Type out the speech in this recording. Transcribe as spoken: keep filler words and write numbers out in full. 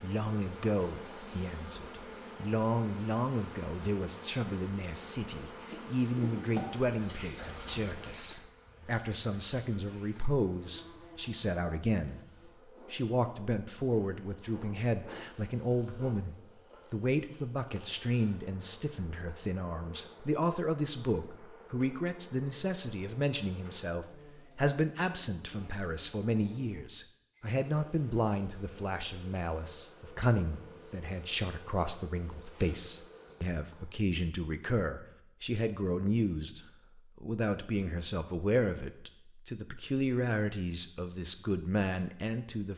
"Long ago," he answered. "Long, long ago there was trouble in their city, even in the great dwelling place of Cherkis." After some seconds of repose, she set out again. She walked bent forward with drooping head like an old woman. The weight of the bucket strained and stiffened her thin arms. The author of this book, who regrets the necessity of mentioning himself, has been absent from Paris for many years. I had not been blind to the flash of malice, of cunning, that had shot across the wrinkled face. I have occasion to recur. She had grown used, without being herself aware of it, to the peculiarities of this good man and to the